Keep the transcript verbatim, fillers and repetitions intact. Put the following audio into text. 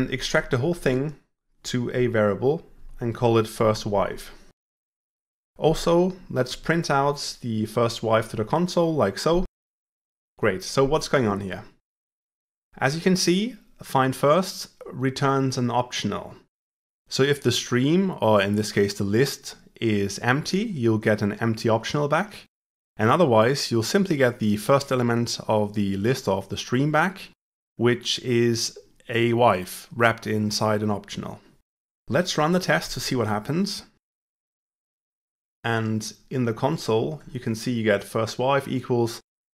extract the whole thing to a variable and call it first wife. Also, let's print out the first wife to the console like so. Great, so what's going on here? As you can see, find first returns an optional. So if the stream, or in this case the list, is empty, you'll get an empty optional back. And otherwise, you'll simply get the first element of the list of the stream back, which is a wife wrapped inside an optional. Let's run the test to see what happens. And in the console, you can see you get first wife equals